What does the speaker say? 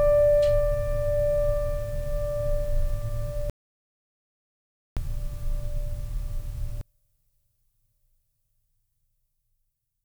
(no speech)